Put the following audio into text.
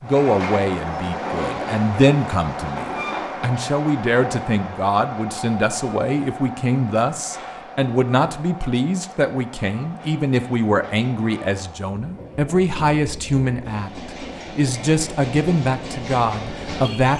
Go away and be good, and then come to me. And shall we dare to think God would send us away if we came thus, and would not be pleased that we came, even if we were angry as Jonah? Every highest human act is just a giving back to God of that